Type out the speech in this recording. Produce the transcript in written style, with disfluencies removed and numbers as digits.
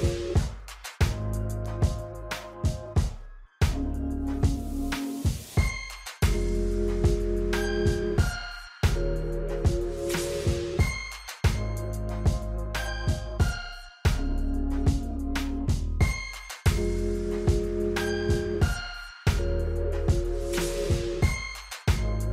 (no speech)